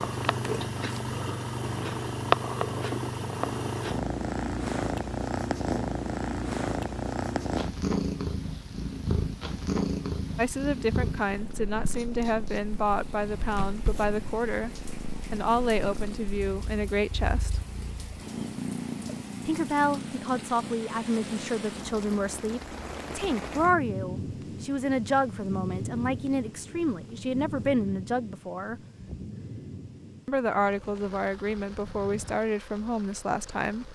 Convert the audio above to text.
Spices of different kinds did not seem to have been bought by the pound, but by the quarter, and all lay open to view in a great chest. Tinkerbell, he called softly after making sure that the children were asleep. Tink, where are you? She was in a jug for the moment, and liking it extremely. She had never been in a jug before. Remember the articles of our agreement before we started from home this last time?